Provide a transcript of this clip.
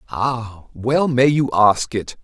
Ah, well may you ask it.